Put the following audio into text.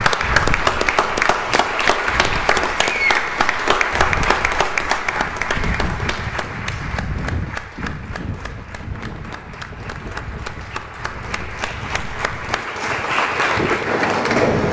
(no speech)